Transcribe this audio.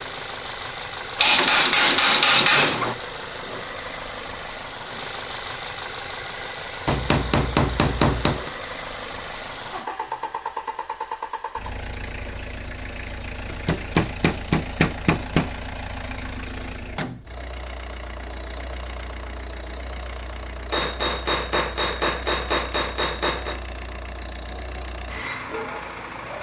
(no speech)